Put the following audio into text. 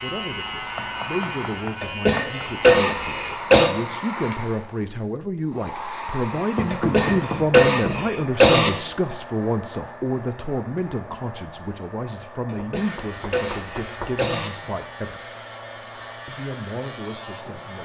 Whatever the case, those are the work of my secret deity, which you can paraphrase however you like, provided you conclude from them that I understand disgust for oneself, or the torment of conscience which arises from the uselessness of the gifts given to us by heaven. The marvelous success